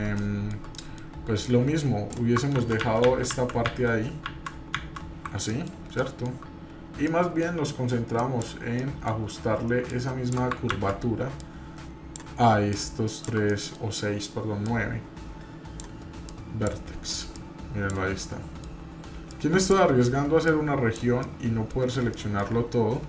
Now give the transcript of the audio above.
Pues lo mismo, hubiésemos dejado esta parte ahí, así, ¿cierto? Y más bien nos concentramos en ajustarle esa misma curvatura a estos 9 vértices. Mírenlo, ahí está. Aquí me estoy arriesgando a hacer una región y no poder seleccionarlo todo,